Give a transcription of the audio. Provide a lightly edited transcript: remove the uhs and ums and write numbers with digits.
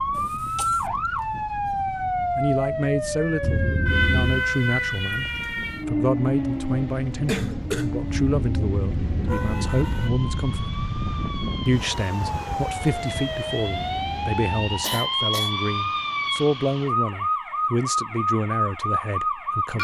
And ye like made so little, ye are no true natural man. For God made them twain by intention, and brought true love into the world, to be man's hope and woman's comfort. Huge stems, not 50 feet before them, they beheld a stout fellow in green, sore blown with running, who instantly drew an arrow to the head and covered